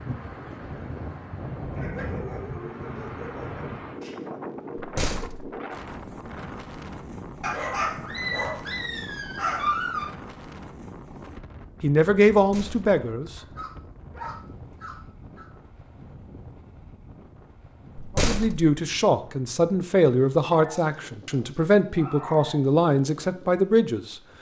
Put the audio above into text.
He never gave alms to beggars. Probably due to shock and sudden failure of the heart's action to prevent people crossing the lines except by the bridges,